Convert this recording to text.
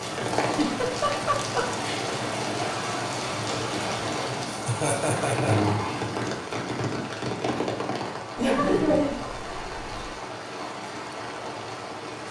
(no speech)